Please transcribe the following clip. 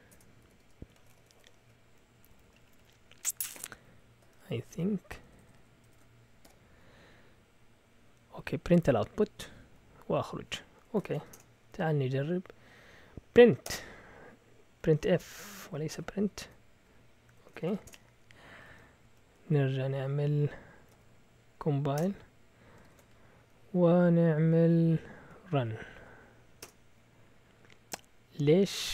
I think. اوكي print الاوتبوت واخرج. اوكي تعال نجرب print f وليس print. اوكي نرجع نعمل compile ونعمل run. ليش